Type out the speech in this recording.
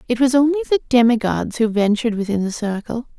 It was only the demigods who ventured within the circle.